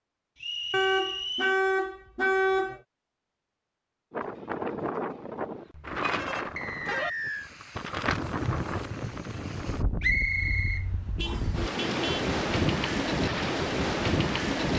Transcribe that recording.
(no speech)